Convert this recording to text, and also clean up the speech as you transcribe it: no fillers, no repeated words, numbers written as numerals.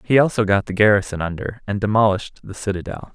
He also got the garrison under and demolished the citadel.